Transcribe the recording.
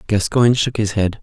Gascoigne shook his head.